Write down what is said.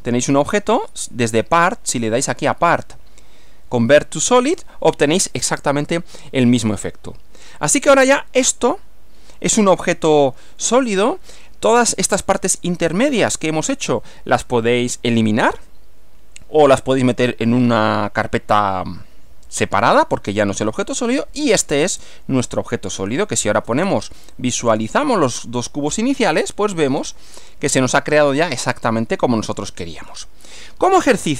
Tenéis un objeto, desde part, si le dais aquí a part, convert to solid, obtenéis exactamente el mismo efecto. Así que ahora ya esto es un objeto sólido. Todas estas partes intermedias que hemos hecho las podéis eliminar o las podéis meter en una carpeta separada porque ya no es el objeto sólido, y este es nuestro objeto sólido, que si ahora visualizamos los dos cubos iniciales, pues vemos que se nos ha creado ya exactamente como nosotros queríamos. Como ejercicio